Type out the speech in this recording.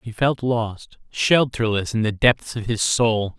He felt lost, shelterless in the depths of his soul.